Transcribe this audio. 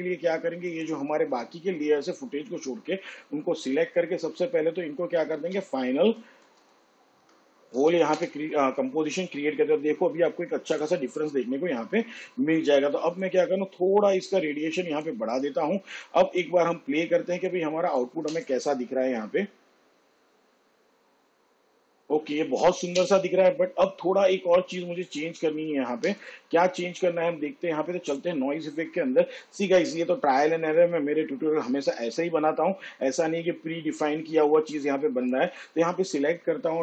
लिए क्या करेंगे, ये जो हमारे बाकी के लेयर्स है फुटेज को छोड़ के उनको सिलेक्ट करके सबसे पहले तो इनको क्या कर देंगे, फाइनल होल यहाँ पे कंपोजिशन क्रिएट करते हैं। देखो अभी आपको एक अच्छा खासा डिफरेंस देखने को यहाँ पे मिल जाएगा। तो अब मैं क्या करूँ, थोड़ा इसका रेडिएशन यहाँ पे बढ़ा देता हूँ। अब एक बार हम प्ले करते हैं कि भाई हमारा आउटपुट हमें कैसा दिख रहा है यहाँ पे। ओके, ये बहुत सुंदर सा दिख रहा है, बट अब थोड़ा एक और चीज मुझे चेंज करनी है यहाँ पे। क्या चेंज करना है हम देखते हैं यहाँ पे। तो चलते हैं नॉइज इफेक्ट के अंदर। सी गाइस, ये तो ट्रायल एंड एरर में मेरे ट्यूटोरियल हमेशा ऐसा ही बनाता हूँ, ऐसा नहीं कि प्री डिफाइन किया हुआ चीज यहाँ पे बन रहा है। तो यहाँ पे सिलेक्ट करता हूँ